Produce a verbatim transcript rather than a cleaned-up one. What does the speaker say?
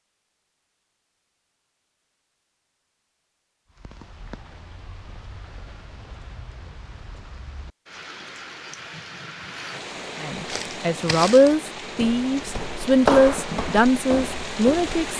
As robbers, thieves, swindlers, dunces, lunatics,